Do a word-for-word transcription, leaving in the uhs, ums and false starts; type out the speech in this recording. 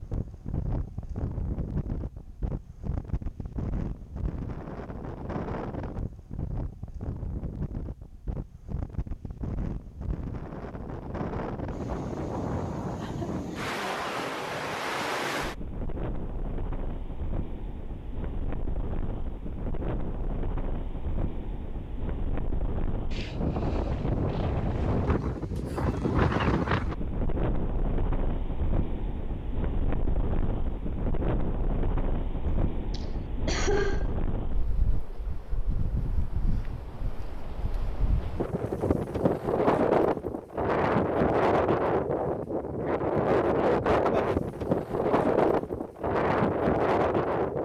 (no speech)